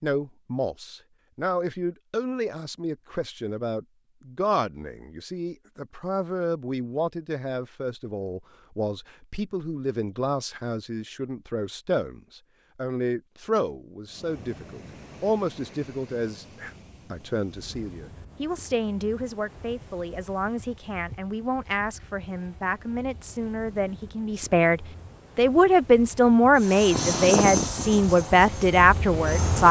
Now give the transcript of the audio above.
No, moss. Now, if you'd only asked me a question about gardening. You see, the proverb we wanted to have, first of all, was people who live in glass houses shouldn't throw stones. Only throw was so difficult, almost as difficult as... I turned to Celia. He will stay and do his work faithfully as long as he can, and we won't ask for him back a minute sooner than he can be spared. They would have been still more amazed if they had seen what Beth did afterward.